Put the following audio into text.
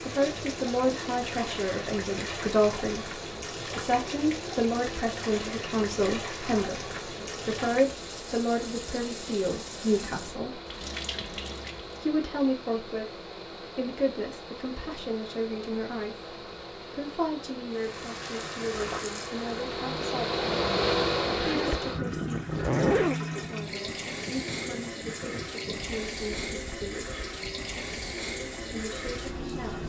The first is the Lord High Treasurer of England, Godolphin. The second, the Lord President of the Council, Pembroke. The third, the Lord of the Privy Seal, Newcastle. You would tell me forthwith, in the goodness, the compassion which I read in your eyes, confide to me your objections to your wisdom, and I will have solved them. Yes, but more secretly, answered Wardour, leave it for me to attend to the case in secrecy. And assured him he shall,